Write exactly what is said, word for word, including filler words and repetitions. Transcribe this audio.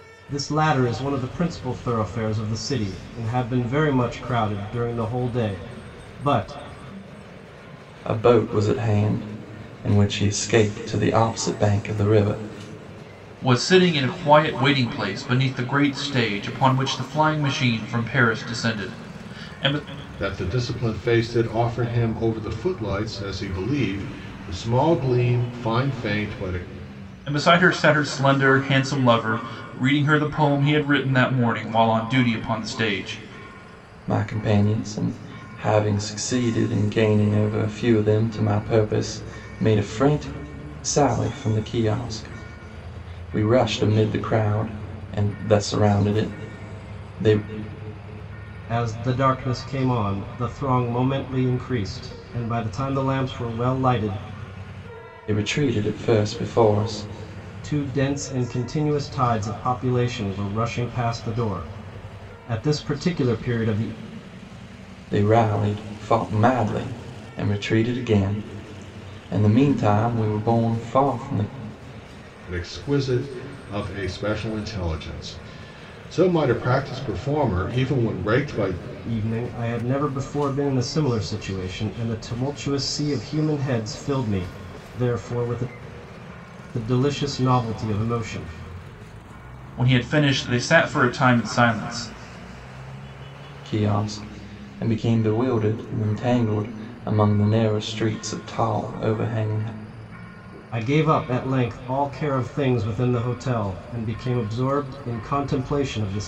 This latter is one of the principal thoroughfares of the city, and have been very much crowded during the whole day. But a boat was at hand, in which he escaped to the opposite bank of the river. Was sitting in a quiet waiting place beneath the great stage upon which the flying machine from Paris descended. And that the disciplined face had offered him over the footlights, as he believed, a small gleam, fine faint, but a... And beside her sat her slender, handsome lover, reading her the poem he had written that morning while on duty upon the stage. My companions, and having succeeded in gaining over a few of them to my purpose, made a frantic sally from the kiosk. We rushed amid the crowd, and thus surrounded it. They... As the darkness came on, the throng momently increased, and by the time the lamps were well lighted, they retreated at first before us. Two dense and continuous tides of population were rushing past the door. At this particular period of the... They rallied, fought madly, and retreated again. In the meantime, we were borne far from the... An exquisite of a special intelligence. So might a practiced performer, even when raked by evening. I had never before been in a similar situation, and the tumultuous sea of human heads filled me, therefore, with the, the delicious novelty of emotion. When he had finished, they sat for a time in silence. Kiosk, and became bewildered and entangled among the narrow streets of tall, overhanging. I gave up at length all care of things within the hotel, and became absorbed in contemplation of this